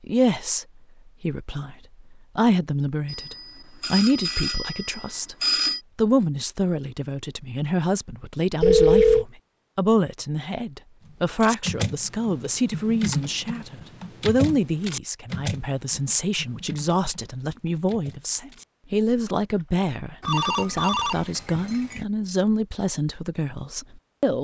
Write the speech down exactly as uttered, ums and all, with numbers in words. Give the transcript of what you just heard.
"Yes," he replied. "I had them liberated. I needed people I could trust. The woman is thoroughly devoted to me, and her husband would lay down his life for me. A bullet in the head, a fracture of the skull, the seat of reason shattered. With only these can I compare the sensation which exhausted and left me void of sense. He lives like a bear, never goes out without his gun, and is only pleasant with the girls. Still,